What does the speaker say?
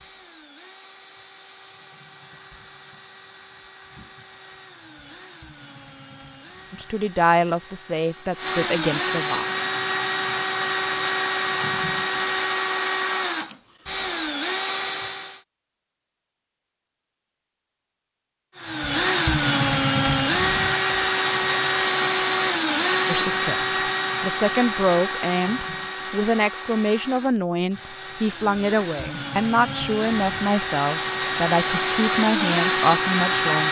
To the dial of the safe that stood against the wall. For success. The second broke and, with an exclamation of annoyance, he flung it away. I'm not sure enough myself that I could keep my hands off him much longer.